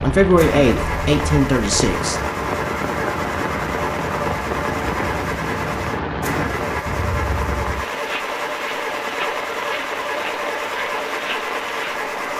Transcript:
On February 8, 1836,